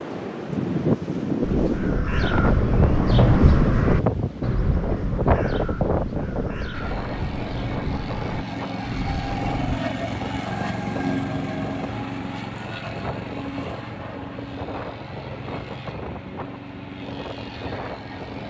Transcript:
(no speech)